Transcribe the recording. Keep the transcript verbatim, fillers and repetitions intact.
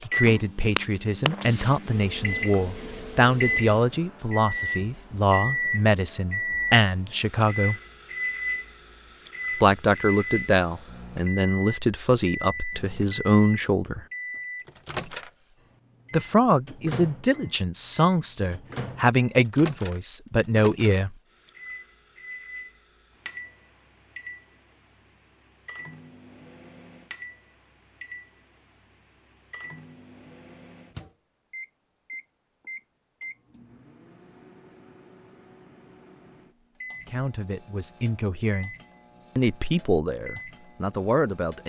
He created patriotism and taught the nation's war, founded theology, philosophy, law, medicine, and Chicago. Black Doctor looked at Dal, and then lifted Fuzzy up to his own shoulder. The frog is a diligent songster, having a good voice but no ear. Count of it was incoherent. Many people there, not a word about